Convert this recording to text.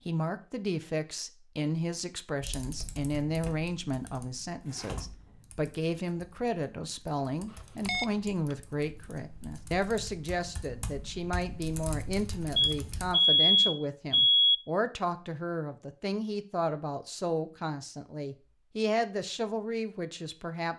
He marked the defects in his expressions and in the arrangement of his sentences, but gave him the credit of spelling and pointing with great correctness. Never suggested that she might be more intimately confidential with him, or talk to her of the thing he thought about so constantly. He had the chivalry which is perhaps